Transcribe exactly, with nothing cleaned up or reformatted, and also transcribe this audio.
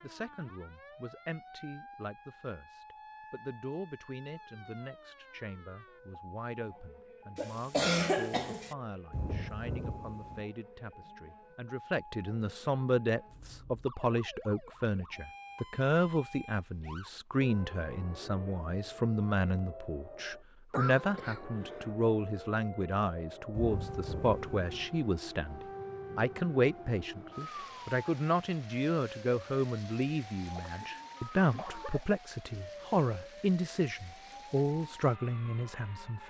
The second room was empty like the first, but the door between it and the next chamber was wide open, and Margaret saw the firelight shining upon the faded tapestry, and reflected in the sombre depths of the polished oak furniture. The curve of the avenue screened her in some wise from the man in the porch, who never happened to roll his languid eyes towards the spot where she was standing. "I can wait patiently, but I could not endure to go home and leave you, Madge." Doubt, perplexity, horror, indecision, all struggling in his handsome